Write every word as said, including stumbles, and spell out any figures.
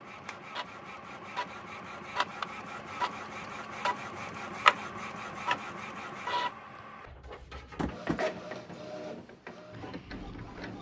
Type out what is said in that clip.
(no speech)